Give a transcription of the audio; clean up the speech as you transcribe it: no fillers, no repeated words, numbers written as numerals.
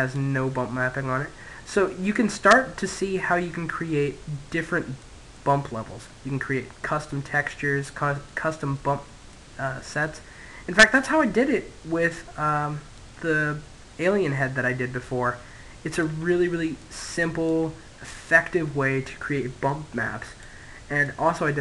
has no bump mapping on it. So you can start to see how you can create different bump levels. You can create custom textures, custom bump sets. In fact, that's how I did it with the alien head that I did before. It's a really, really simple, effective way to create bump maps. And also I did